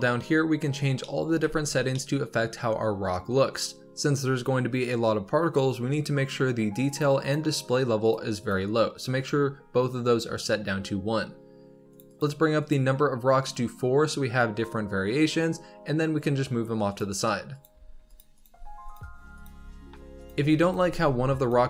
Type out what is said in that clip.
Down here we can change all the different settings to affect how our rock looks. Since there's going to be a lot of particles, we need to make sure the detail and display level is very low, so make sure both of those are set down to 1. Let's bring up the number of rocks to 4 so we have different variations, and then we can just move them off to the side. If you don't like how one of the rock